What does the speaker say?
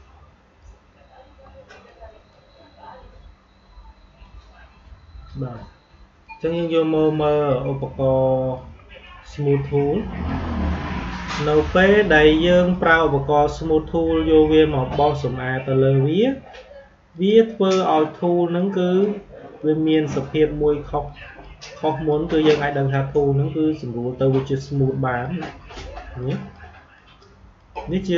បាទអញ្ចឹងយើងយកមើលឧបករណ៍ Smooth Tool នៅពេលដែលយើងប្រើឧបករណ៍ Smooth Tool យកវាមកបោះសម្អាតទៅលើវាធ្វើឲ្យ tool ហ្នឹងគឺវាមានសភាពមួយខុសមុនគឺយើងអាចដឹងថា tool ហ្នឹងគឺស្រួលទៅវាជា smooth បាននេះជា